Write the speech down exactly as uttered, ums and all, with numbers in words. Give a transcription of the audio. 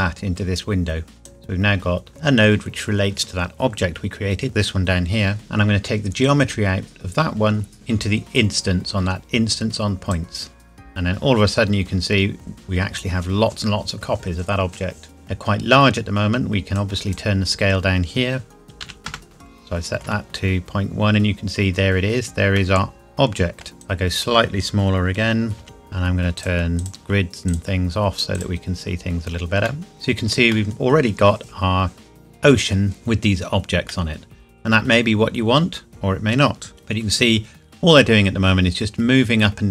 that into this window. So we've now got a node which relates to that object we created, this one down here, and I'm going to take the geometry out of that one into the instance on that instance on points. And then all of a sudden you can see we actually have lots and lots of copies of that object. They're quite large at the moment. We can obviously turn the scale down here. So I set that to zero point one and you can see there it is. There is our object. I go slightly smaller again and I'm going to turn grids and things off so that we can see things a little better. So you can see we've already got our ocean with these objects on it. And that may be what you want or it may not. But you can see all they're doing at the moment is just moving up and